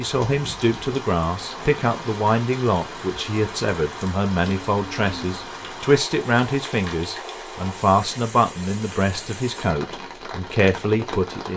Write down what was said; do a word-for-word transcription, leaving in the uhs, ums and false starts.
She saw him stoop to the grass, pick up the winding lock which he had severed from her manifold tresses, twist it round his fingers, unfasten a button in the breast of his coat, and carefully put it in.